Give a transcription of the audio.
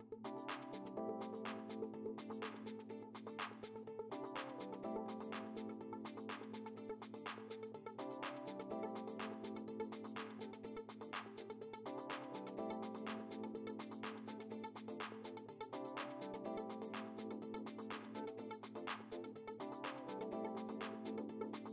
(no speech)